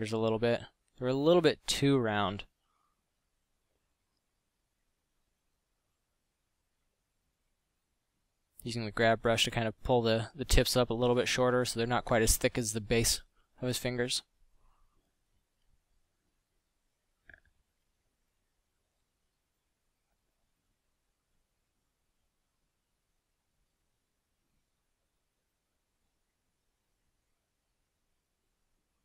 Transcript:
a little bit. They're a little bit too round. Using the grab brush to kind of pull the tips up a little bit shorter so they're not quite as thick as the base of his fingers.